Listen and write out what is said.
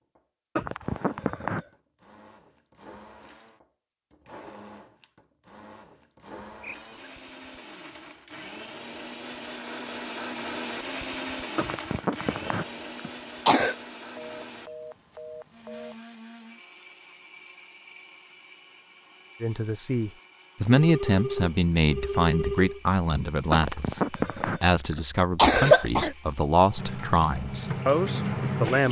into the sea. As many attempts have been made to find the great island of Atlantis as to discover the country of the lost tribes. The land